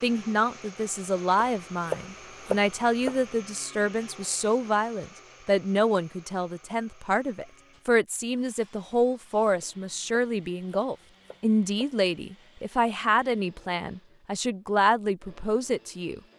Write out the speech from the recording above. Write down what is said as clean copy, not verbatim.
Think not that this is a lie of mine, when I tell you that the disturbance was so violent that no one could tell the 10th part of it, for it seemed as if the whole forest must surely be engulfed. Indeed, lady, if I had any plan, I should gladly propose it to you,